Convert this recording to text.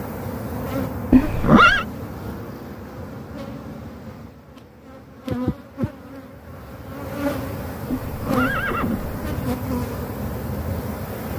(no speech)